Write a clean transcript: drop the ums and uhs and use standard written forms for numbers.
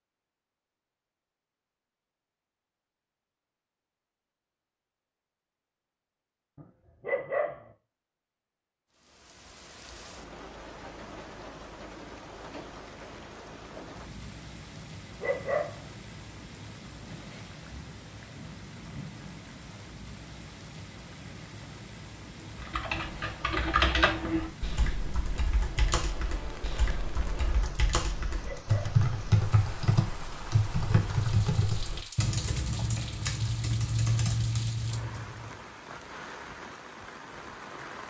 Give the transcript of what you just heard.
(no speech)